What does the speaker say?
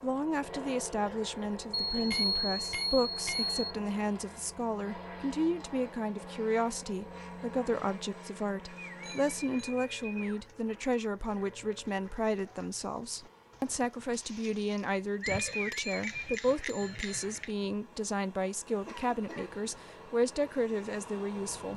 Long after the establishment of the printing press, books, except in the hands of the scholar, continued to be a kind of curiosity, like other objects of art, less an intellectual need than a treasure upon which rich men prided themselves. Not sacrificed to beauty in either desk or chair, but both the old pieces, being designed by skilled cabinet makers, were as decorative as they were useful.